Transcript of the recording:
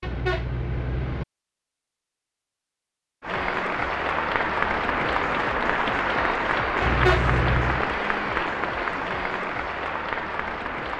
(no speech)